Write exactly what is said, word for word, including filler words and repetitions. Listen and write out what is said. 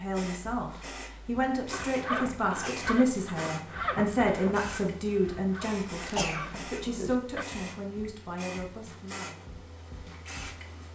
Hale himself. He went up straight with his basket to Missus Hale, and said in that subdued and gentle tone which is so touching when used by a robust man: